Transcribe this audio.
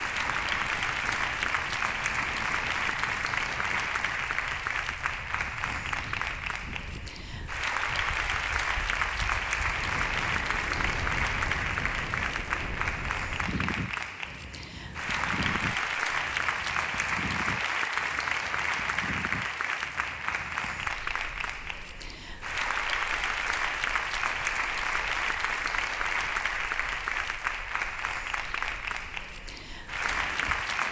(no speech)